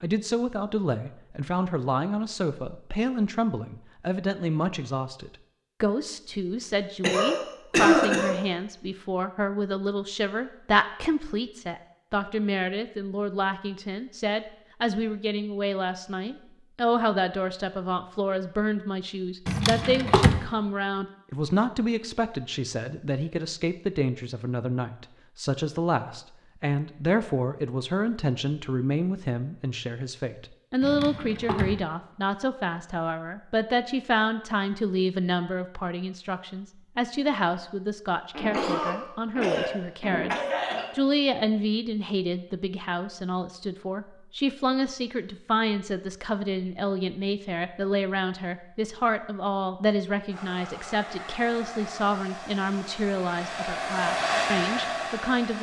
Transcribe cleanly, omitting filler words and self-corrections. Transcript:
I did so without delay, and found her lying on a sofa, pale and trembling, evidently much exhausted. "Ghost, too," said Julie, crossing her hands before her with a little shiver. "That completes it," Dr. Meredith and Lord Lackington said as we were getting away last night. Oh, how that doorstep of Aunt Flora's burned my shoes. That they should come round. It was not to be expected, she said, that he could escape the dangers of another night, such as the last, and, therefore, it was her intention to remain with him and share his fate. And the little creature hurried off, not so fast, however, but that she found time to leave a number of parting instructions as to the house with the Scotch caretaker on her way to her carriage. Julia envied and hated the big house and all it stood for. She flung a secret defiance at this coveted and elegant Mayfair that lay around her, this heart of all that is recognized, accepted, carelessly sovereign in our materialized upper class. Strange, the kind of